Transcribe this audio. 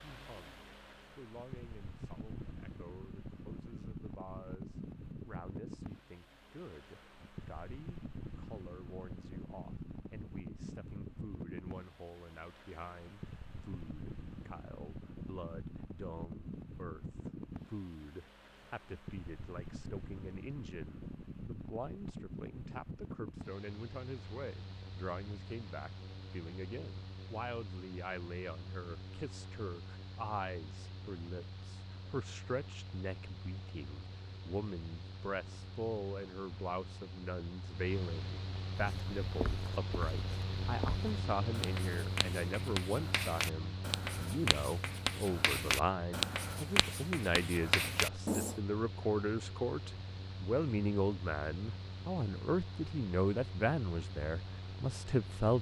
The longing and solemn echo the closes of the vase. Roundness you think good. Gaudy color warns you off. And we stuffing food in one hole and out behind. Food, Kyle, blood, dung, earth, food. Have to feed it like stoking an engine. The blind stripling tapped the curbstone and went on his way, drawing his cane back, feeling again. Wildly I lay on her, kissed her eyes, her lips, her stretched neck beating, woman's breasts full and her blouse of nuns veiling, fat nipples upright. I often saw him in here, and I never once saw him, you know, over the line. Of his own ideas of justice in the recorder's court. Well-meaning old man. How on earth did he know that Van was there? Must have felt